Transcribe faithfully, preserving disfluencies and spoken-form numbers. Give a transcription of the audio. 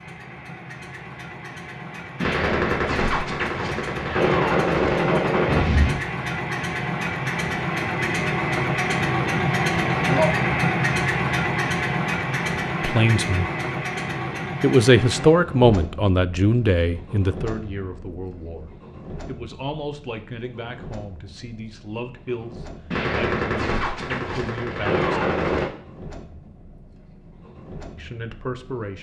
Plainsman. It was a historic moment on that June day in the third year of the World War. It was almost like getting back home to see these loved hills and the familiar valleys. And perspiration.